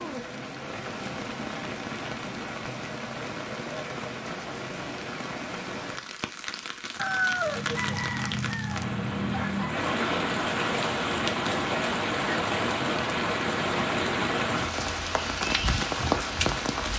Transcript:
(no speech)